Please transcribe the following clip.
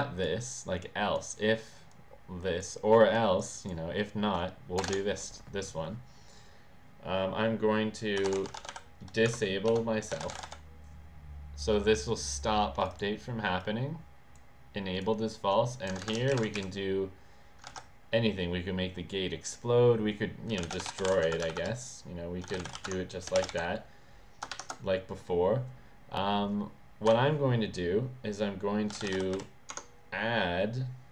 this, like else, if this, or else, you know, if not, we'll do this one. I'm going to disable myself. So this will stop update from happening. Enabled is false, and here we can do anything. We could make the gate explode. We could, you know, destroy it, I guess. You know, we could do it just like that, like before. What I'm going to do is I'm going to add